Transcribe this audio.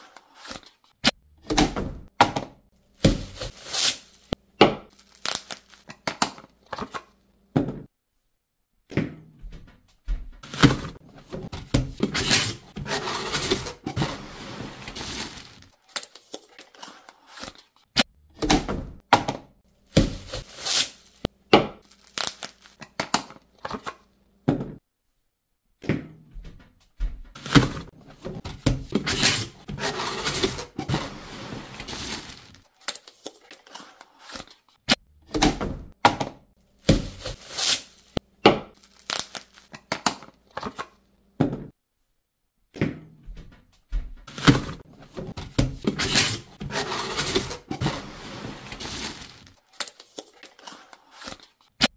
(no speech)